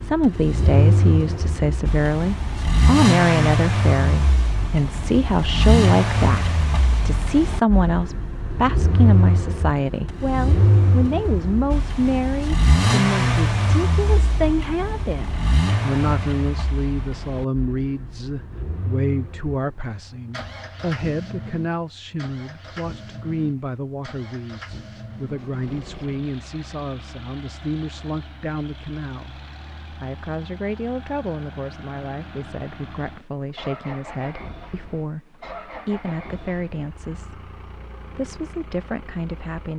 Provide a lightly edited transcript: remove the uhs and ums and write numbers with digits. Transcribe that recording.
Some of these days, he used to say severely, I'll marry another fairy, and see how she'll like that, to see someone else basking in my society. Well, when they was most married, the most ridiculous thing happened. Monotonously, the solemn reeds waved to our passing. Ahead, the canal shimmered, blotched green by the water weeds. With a grinding swing and seesaw of sound, the steamer slunk down the canal. I have caused a great deal of trouble in the course of my life, he said, regretfully shaking his head. Before, even at the fairy dances. This was a different kind of happiness.